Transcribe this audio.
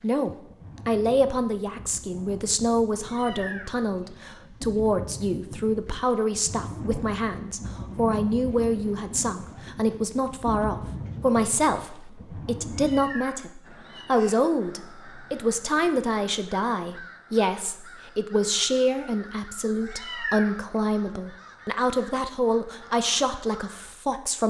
No, I lay upon the yak skin where the snow was harder and tunneled towards you through the powdery stuff with my hands, for I knew where you had sunk, and it was not far off. For myself, it did not matter. I was old. It was time that I should die. Yes, it was sheer and absolute, unclimbable. And out of that hole I shot like a fox from